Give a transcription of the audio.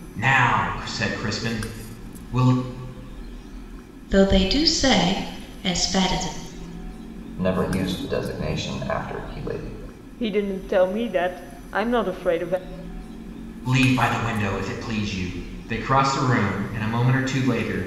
Now, said Crispin, will... Though they do say, as fat as a... Never used the designation after Healy. He didn't tell me that. I'm not afraid of it. Leave by the window, if it please you. They crossed the room, and a moment or two later,